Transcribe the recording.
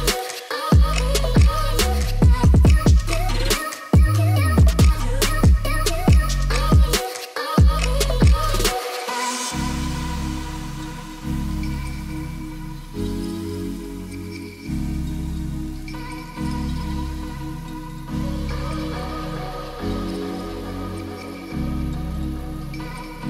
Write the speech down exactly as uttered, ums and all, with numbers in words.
(no speech)